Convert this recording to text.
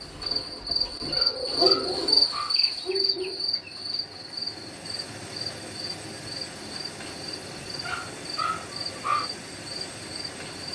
(no speech)